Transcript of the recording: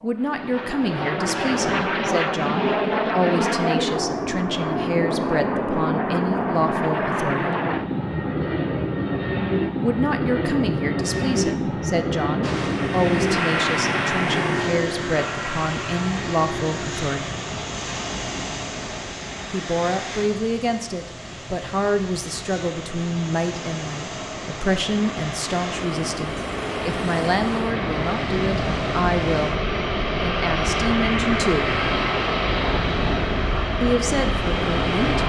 "Would not your coming here displease him?" said John, always tenacious of trenching a hair's breadth upon any lawful authority. "Would not your coming here displease him?" said John, always tenacious of trenching a hair's breadth upon any lawful authority. He bore up bravely against it, but hard was the struggle between might and might, oppression and staunch resistance. "If my landlord will not do it, I will, and add a steam engine too." We have said for a great many times